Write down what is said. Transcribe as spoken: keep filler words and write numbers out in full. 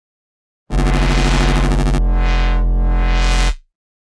(no speech)